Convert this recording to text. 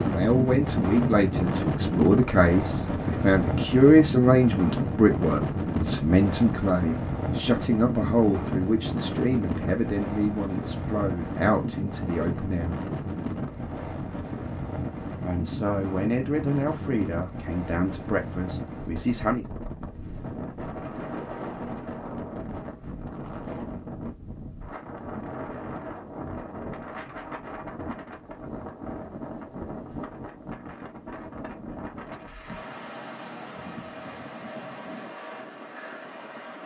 They all went a week later to explore the caves. They found a curious arrangement of brickwork with cement and clay, shutting up a hole through which the stream had evidently once flowed out into the open air. And so when Edred and Elfrida came down to breakfast, Mrs. Honeypot